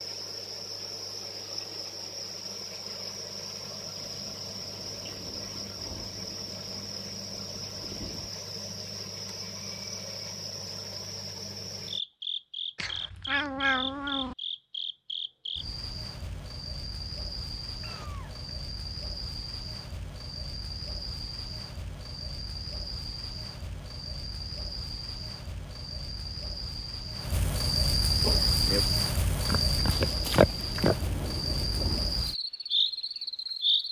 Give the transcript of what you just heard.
Yep.